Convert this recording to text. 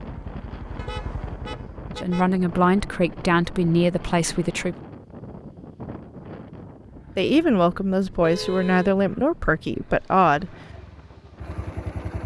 and running a blind creek down to be near the place where the troop. They even welcomed those boys who were neither limp nor perky, but odd.